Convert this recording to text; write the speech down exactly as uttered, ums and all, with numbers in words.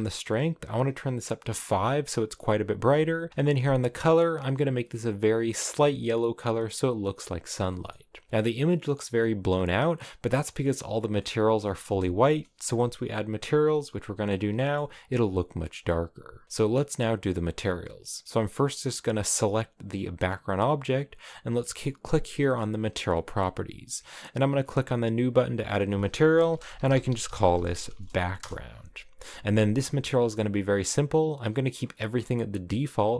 The strength, I want to turn this up to five so it's quite a bit brighter. And then here on the color, I'm going to make this a very slight yellow color so it looks like sunlight. Now the image looks very blown out, but that's because all the materials are fully white. So once we add materials, which we're going to do now, it'll look much darker. So let's now do the materials. So I'm first just going to select the background object, and let's click here on the material properties. And I'm going to click on the new button to add a new material, and I can just call this background. And then this material is going to be very simple. I'm going to keep everything at the default